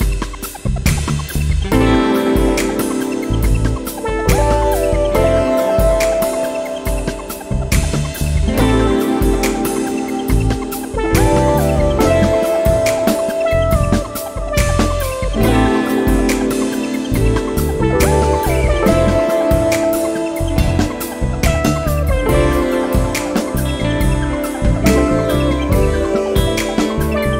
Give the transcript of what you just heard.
(no speech)